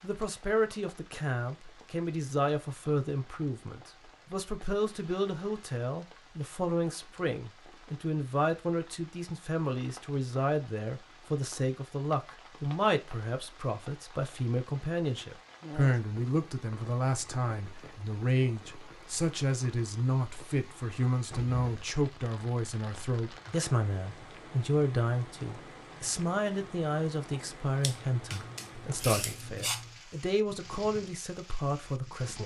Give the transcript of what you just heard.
The prosperity of the camp came a desire for further improvement. It was proposed to build a hotel in the following spring and to invite 1 or 2 decent families to reside there for the sake of the luck, who might perhaps profit by female companionship. Turned and we looked at them for the last time, and the rage, such as it is not fit for humans to know, choked our voice in our throat. Yes, my man, and you are dying too. A smile lit the eyes of the expiring Henton, and starting fair. A day was accordingly set apart for the christening.